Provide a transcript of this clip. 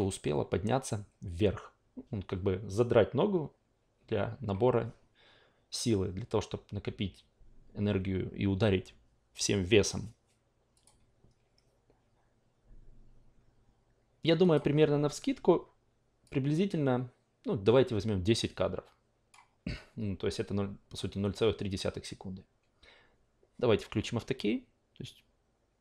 успела подняться вверх. Как бы задрать ногу для набора силы, для того, чтобы накопить энергию и ударить всем весом. Я думаю, примерно навскидку, приблизительно, ну, давайте возьмем 10 кадров. То есть это, по сути, 0,3 секунды. Давайте включим автокей. То есть